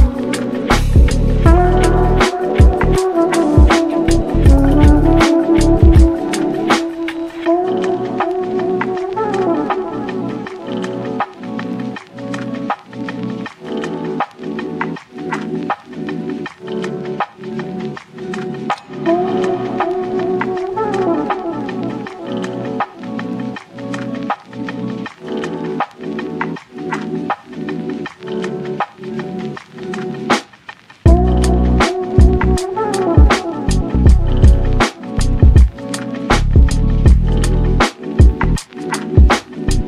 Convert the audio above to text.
(no speech)